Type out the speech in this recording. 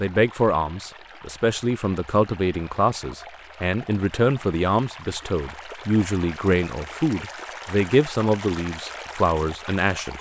They beg for alms, especially from the cultivating classes, and in return for the alms bestowed, usually grain or food, they give some of the leaves, flowers, and ashes.